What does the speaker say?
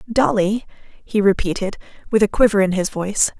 "Dolly," he repeated, with a quiver in his voice.